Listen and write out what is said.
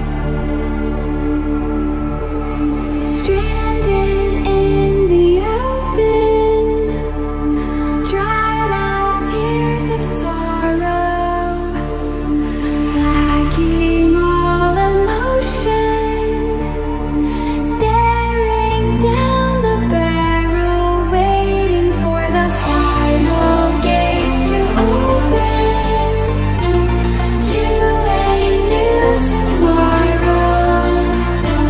(no speech)